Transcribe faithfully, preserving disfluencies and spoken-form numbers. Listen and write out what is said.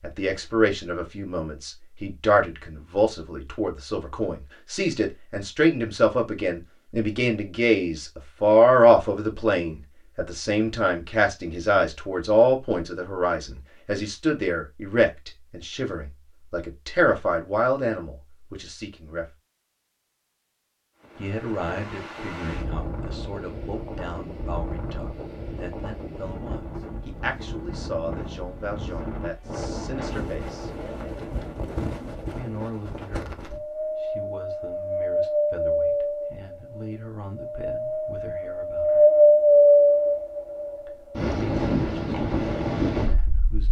At the expiration of a few moments he darted convulsively toward the silver coin, seized it, and straightened himself up again, and began to gaze afar off over the plain, at the same time casting his eyes towards all points of the horizon, as he stood there erect and shivering, like a terrified wild animal which is seeking refuge. He had arrived at figuring out the sort of broke-down Bowery tug that that fellow was. He actually saw that Jean Valjean, that sinister face. Leonore looked at her. She was the merest featherweight, and laid her on the bed with her hair about her.